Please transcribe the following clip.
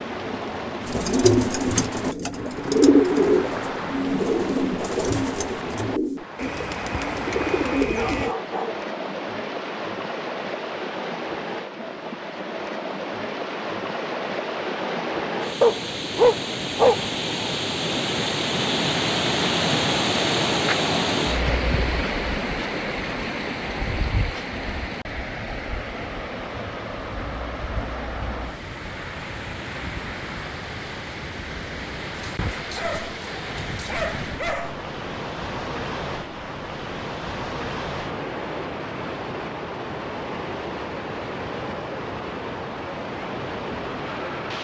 (no speech)